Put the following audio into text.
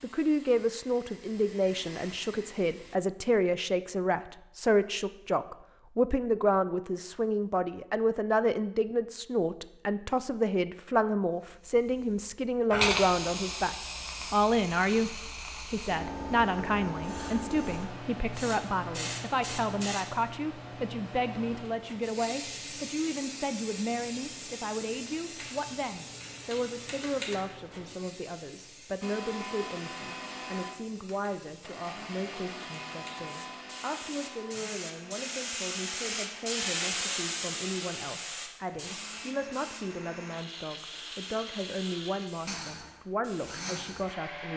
The Kudu gave a snort of indignation and shook its head as a terrier shakes a rat. So it shook Jock, whipping the ground with his swinging body, and with another indignant snort and toss of the head flung him off, sending him skidding along the ground on his back. "All in, are you?" he said, not unkindly, and stooping, he picked her up bodily. "If I tell them that I've caught you, that you begged me to let you get away, that you even said you would marry me, if I would aid you, what then?" There was a titter of laughter from some of the others, but nobody said anything, and it seemed wiser to ask no questions just then. Afterwards, when we were alone, one of them told me Ted had trained her not to feed from anyone else, adding, "You must not feed another man's dog. A dog has only one master." One look as she got up and